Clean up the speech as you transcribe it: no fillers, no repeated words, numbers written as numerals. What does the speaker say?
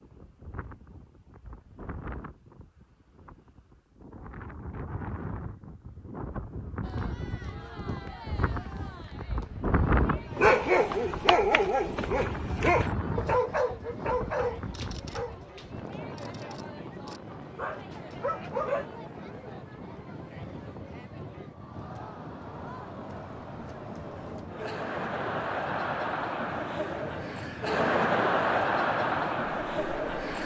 (no speech)